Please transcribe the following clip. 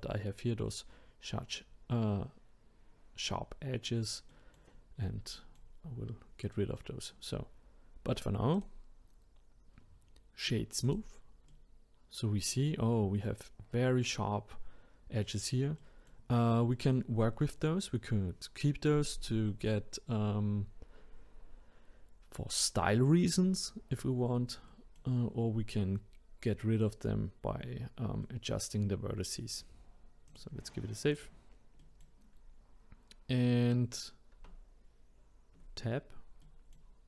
I have here those sharp edges, and I will get rid of those. So, but for now, shade smooth. So we see, oh, we have very sharp edges here. We can work with those. We could keep those to get for style reasons if we want, or we can get rid of them by adjusting the vertices. So let's give it a save and tab.